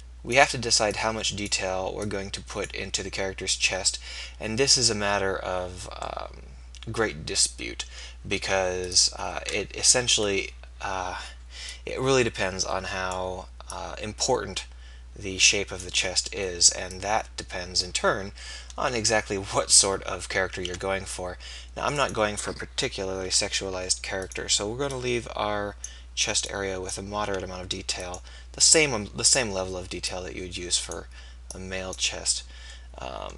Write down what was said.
we have to decide how much detail we're going to put into the character's chest, and this is a matter of great dispute, because it essentially it really depends on how important the shape of the chest is, and that depends in turn on exactly what sort of character you're going for. Now, I'm not going for a particularly sexualized character, so we're going to leave our chest area with a moderate amount of detail, the same level of detail that you would use for a male chest.